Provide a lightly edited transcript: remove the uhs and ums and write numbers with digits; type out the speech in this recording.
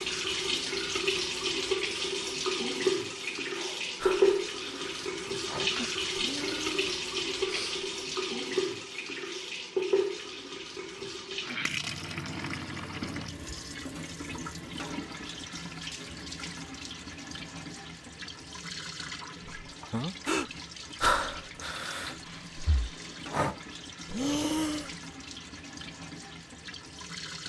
(no speech)